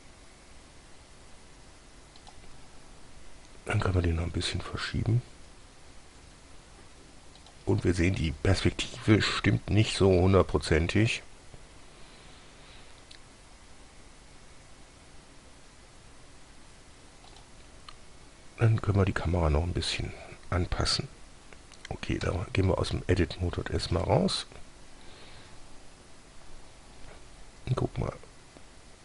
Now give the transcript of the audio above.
Dann können wir den noch ein bisschen verschieben. Und wir sehen, die Perspektive stimmt nicht so hundertprozentig. Dann können wir die Kamera noch ein bisschen anpassen. Okay, da gehen wir aus dem Edit-Mode erstmal raus. Und guck mal,